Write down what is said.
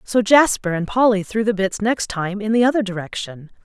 So Jasper and Polly threw the bits next time in the other direction.